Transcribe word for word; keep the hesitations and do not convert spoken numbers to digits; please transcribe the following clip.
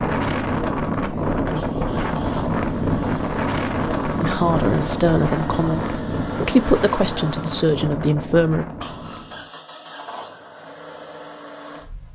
and harder and sterner than common, quickly put the question to the surgeon of the infirmary.